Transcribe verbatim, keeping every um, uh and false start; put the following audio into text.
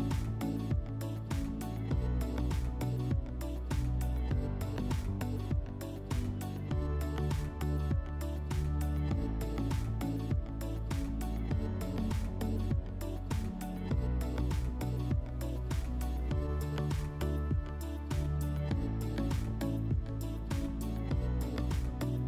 (no speech)